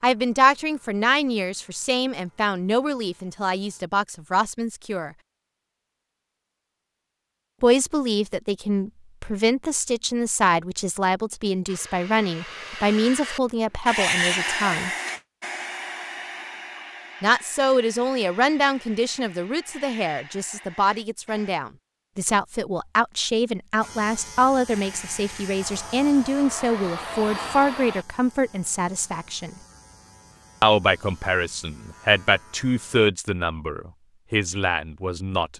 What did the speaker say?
I've been doctoring for 9 years for same and found no relief until I used a box of Rossmann's Cure. Boys believe that they can prevent the stitch in the side, which is liable to be induced by running, by means of holding a pebble under the tongue. Not so, it is only a rundown condition of the roots of the hair, just as the body gets run down. This outfit will outshave and outlast all other makes of safety razors, and in doing so will afford far greater comfort and satisfaction. Now, by comparison, had but 2/3 the number, his land was not